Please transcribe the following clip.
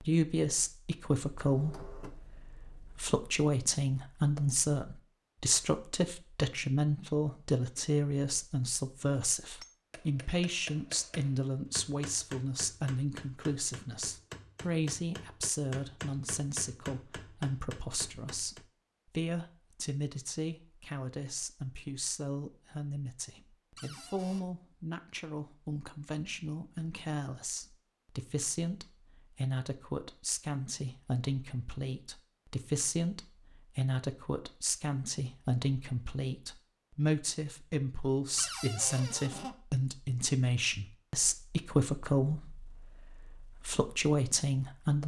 dubious, equivocal, fluctuating and uncertain, destructive, detrimental, deleterious and subversive, impatience, indolence, wastefulness and inconclusiveness, crazy, absurd, nonsensical and preposterous, fear, timidity, cowardice and pusillanimity, informal, natural, unconventional and careless, deficient, inadequate, scanty and incomplete, deficient, inadequate, scanty and incomplete, motive, impulse, incentive and intimation, equivocal, fluctuating and